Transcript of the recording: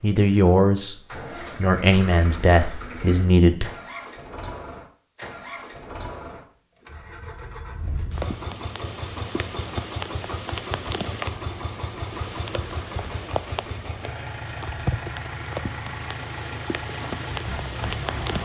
Neither yours nor any man's death is needed.